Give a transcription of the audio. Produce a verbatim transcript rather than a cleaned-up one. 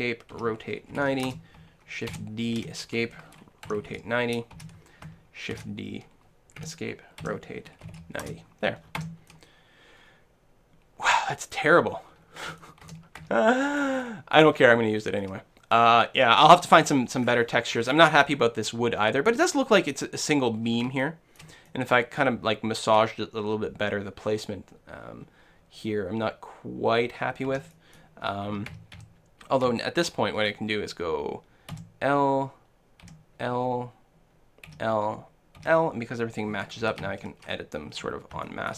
escape, rotate ninety, Shift D, escape, rotate ninety, Shift D, escape, rotate ninety. There. Wow, that's terrible. I don't care. I'm going to use it anyway. Uh, yeah, I'll have to find some, some better textures. I'm not happy about this wood either, but it does look like it's a single beam here. And if I kind of like massaged it a little bit better, the placement um, here, I'm not quite happy with. Um, although at this point, what I can do is go L, L, L, L, and because everything matches up, now I can edit them sort of en masse.